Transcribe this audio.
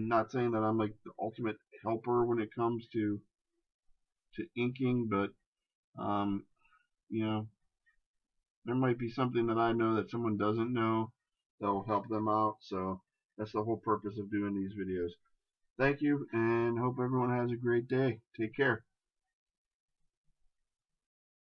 I'm not saying that I'm like the ultimate helper when it comes to inking, but you know, there might be something that I know that someone doesn't know that will help them out. So that's the whole purpose of doing these videos. Thank you, and hope everyone has a great day. Take care.